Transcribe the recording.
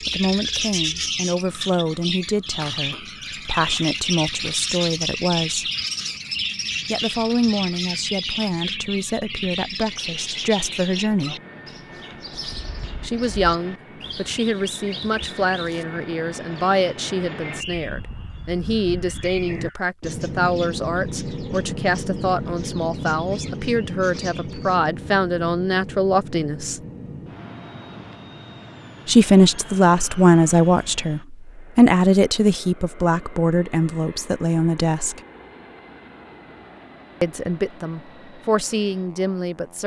But the moment came and overflowed, and he did tell her, passionate, tumultuous story that it was. Yet the following morning, as she had planned, Teresa appeared at breakfast, dressed for her journey. She was young, but she had received much flattery in her ears, and by it she had been snared. And he, disdaining to practice the fowler's arts, or to cast a thought on small fowls, appeared to her to have a pride founded on natural loftiness. She finished the last one as I watched her, and added it to the heap of black-bordered envelopes that lay on the desk. And bit them, foreseeing dimly but